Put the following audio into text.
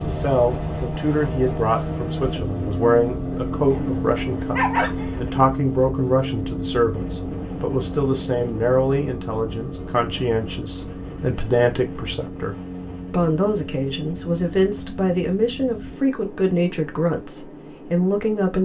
cells, the tutor he had brought from Switzerland was wearing a coat of Russian cut and talking broken Russian to the servants, but was still the same narrowly intelligent, conscientious, and pedantic preceptor. But on those occasions was evinced by the emission of frequent good-natured grunts in looking up and